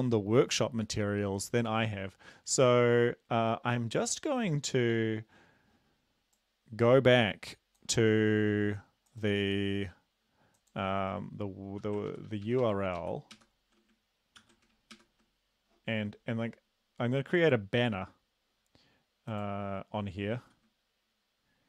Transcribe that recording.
the workshop materials than I have. So I'm just going to go back to the URL, and like I'm going to create a banner on here.